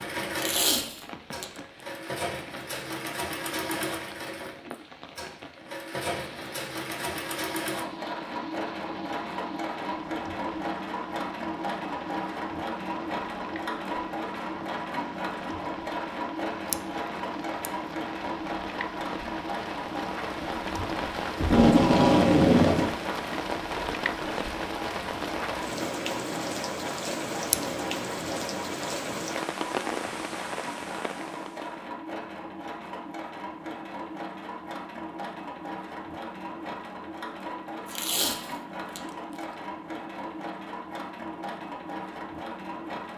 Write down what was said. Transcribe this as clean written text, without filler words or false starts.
(no speech)